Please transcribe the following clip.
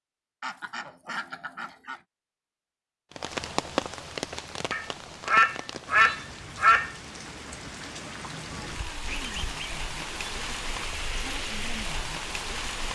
(no speech)